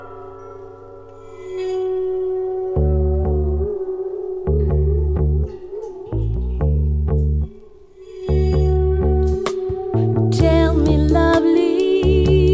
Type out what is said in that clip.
(no speech)